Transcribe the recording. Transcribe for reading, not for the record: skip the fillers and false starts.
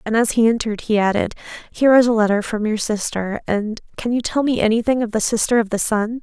And as he entered, he added, "Here is a letter from your sister, and can you tell me anything of the sister of the sun?"